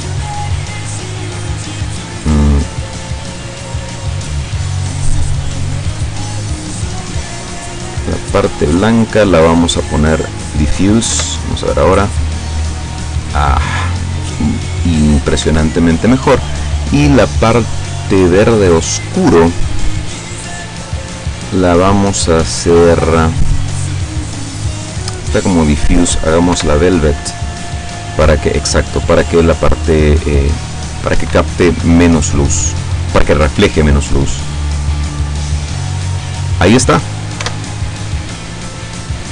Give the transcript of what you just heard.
La parte blanca la vamos a poner diffuse. Vamos a ver ahora. Impresionantemente mejor. Y la parte verde oscuro la vamos a hacer, está como diffuse. Hagamos la velvet para que, exacto, para que la parte para que capte menos luz, para que refleje menos luz. Ahí está.